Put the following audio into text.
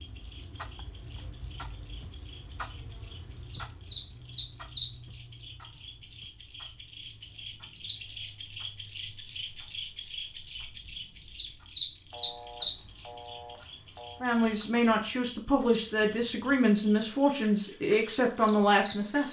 Families may not choose to publish their disagreements and misfortunes except on the last necessity.